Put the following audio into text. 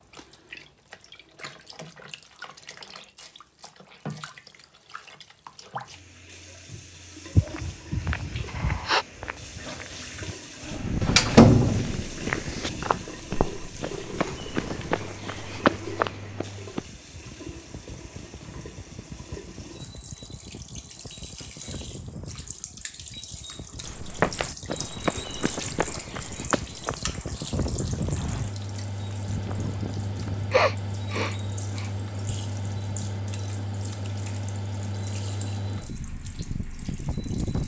(no speech)